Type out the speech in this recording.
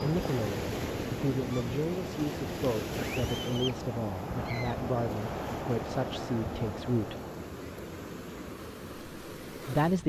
Nicolay, who the luxurious use of both discovered earliest of all, and in that garden where such seed takes root. That is the